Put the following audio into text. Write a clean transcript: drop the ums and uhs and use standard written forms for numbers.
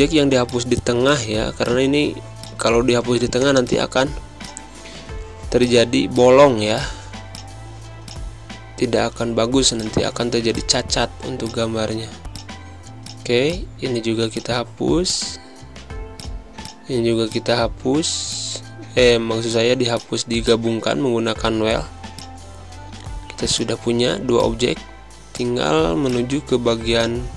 yang dihapus di tengah ya, karena ini kalau dihapus di tengah nanti akan terjadi bolong ya, tidak akan bagus, nanti akan terjadi cacat untuk gambarnya. Oke, ini juga kita hapus, ini juga kita hapus, maksud saya dihapus digabungkan menggunakan well. Kita sudah punya dua objek, tinggal menuju ke bagian